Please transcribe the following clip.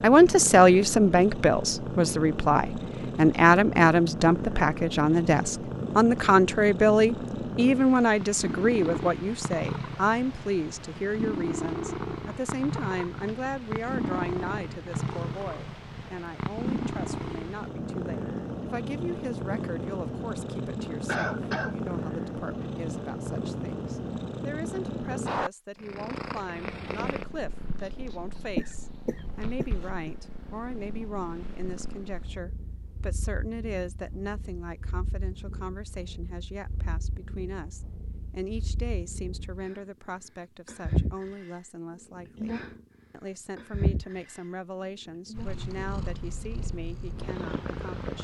"I want to sell you some bank bills," was the reply, and Adam Adams dumped the package on the desk. "On the contrary, Billy, even when I disagree with what you say, I'm pleased to hear your reasons. At the same time, I'm glad we are drawing nigh to this poor boy, and I only trust we may not be too late. If I give you his record, you'll of course keep it to yourself. You know how the department is about such things. There isn't a precipice that he won't climb, not a cliff that he won't face. I may be right, or I may be wrong in this conjecture, but certain it is that nothing like confidential conversation has yet passed between us, and each day seems to render the prospect of such only less and less likely. At least sent for me to make some revelations, which now that he sees me, he cannot accomplish.